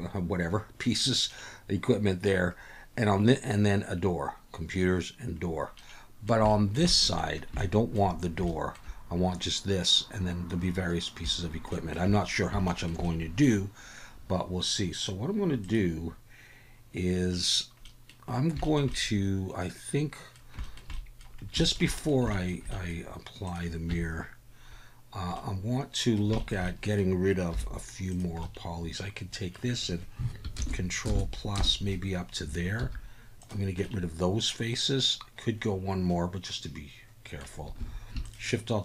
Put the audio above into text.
whatever pieces, equipment there, and then a door, computers and door. But on this side, I don't want the door. I want just this, and then there'll be various pieces of equipment. I'm not sure how much I'm going to do, but we'll see. So what I'm going to do is I'm going to, I think, just before I apply the mirror, I want to look at getting rid of a few more polys. I could take this and Control plus maybe up to there. I'm going to get rid of those faces. Could go one more, but just to be careful. Shift Alt